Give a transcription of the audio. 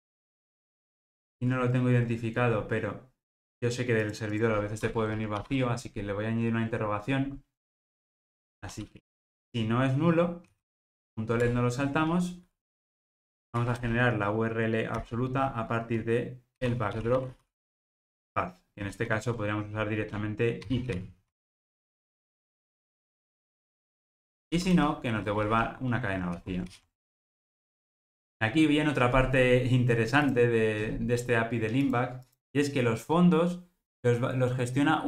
y no lo tengo identificado, pero yo sé que del servidor a veces te puede venir vacío, así que le voy a añadir una interrogación. Así que si no es nulo, .let no lo saltamos, vamos a generar la URL absoluta a partir de el backdrop path, que en este caso podríamos usar directamente IT. Y si no, que nos devuelva una cadena vacía. Aquí viene otra parte interesante de este API de Leanback, y es que los fondos los gestiona